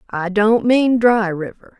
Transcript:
I don't mean Dry River.